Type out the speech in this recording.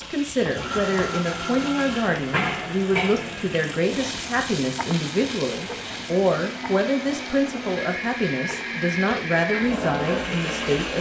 Consider whether in appointing our guardian we would look to their greatest happiness individually, or whether this principle of happiness does not rather reside in the state of